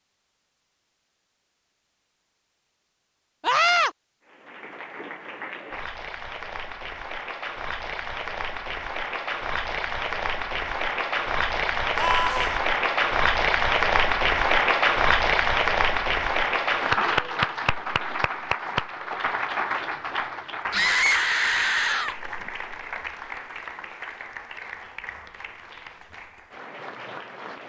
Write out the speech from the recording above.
Ah!